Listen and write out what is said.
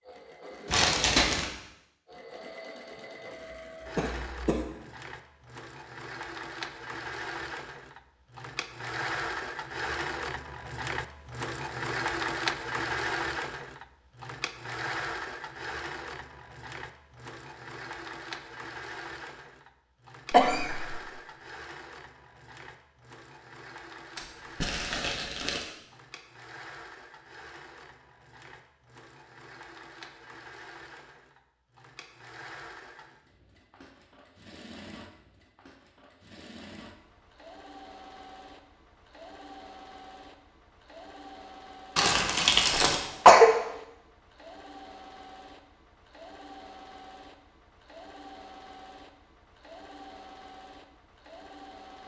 (no speech)